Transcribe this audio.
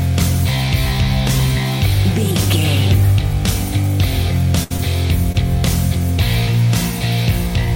(no speech)